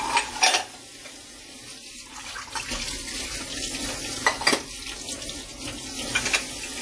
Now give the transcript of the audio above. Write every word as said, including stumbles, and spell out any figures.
(no speech)